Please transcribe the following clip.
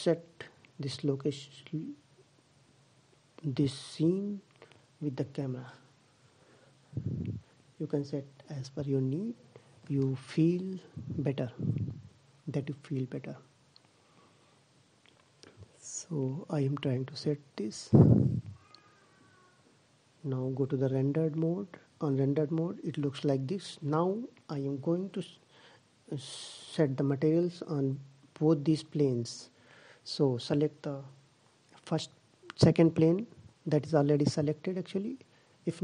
set this location, this scene with the camera. You can set as per your need. You feel better, that you feel better. So I am trying to set this. Now go to the rendered mode. On rendered mode it looks like this. Now I am going to set the materials on both these planes. So select the second plane that is already selected actually.